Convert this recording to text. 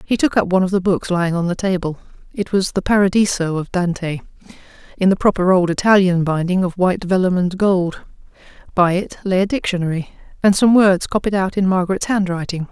He took up one of the books lying on the table. It was the Paradiso of Dante, in the proper old Italian binding of white vellum and gold. By it lay a dictionary, and some words copied out in Margaret's handwriting.